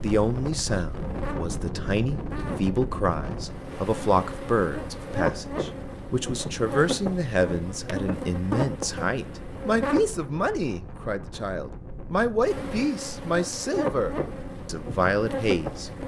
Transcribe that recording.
The only sound was the tiny, feeble cries of a flock of birds of passage, which was traversing the heavens at an immense height. "My piece of money!" cried the child. "My white piece! My silver!" A violet haze